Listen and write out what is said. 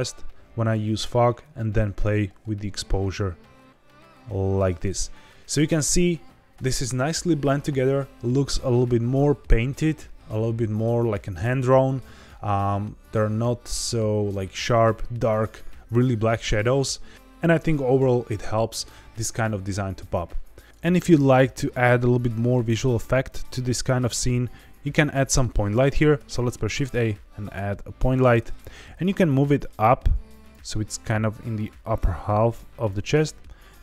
first when I use fog and then play with the exposure like this. So you can see this is nicely blended together, looks a little bit more painted, a little bit more like a hand-drawn. They're not so like sharp, dark, really black shadows, and I think overall it helps this kind of design to pop. And if you'd like to add a little bit more visual effect to this kind of scene, you can add some point light here. So let's press Shift A and add a point light, and you can move it up so it's kind of in the upper half of the chest,